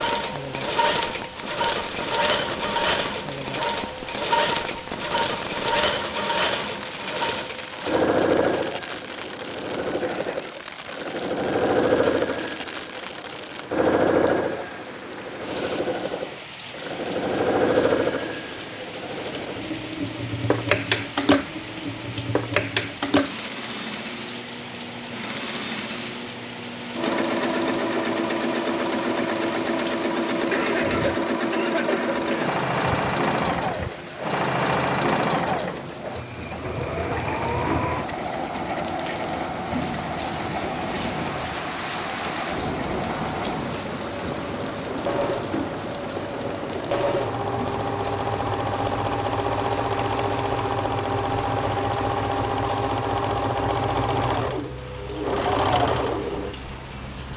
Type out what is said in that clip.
talaga, talaga.